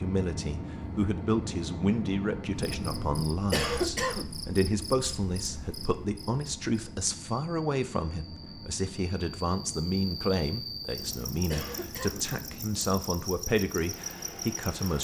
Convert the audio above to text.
humility, who had built his windy reputation upon lies, and in his boastfulness had put the honest truth as far away from him as if he had advanced the mean claim, there is no meaner, to tack himself onto a pedigree, he cut a most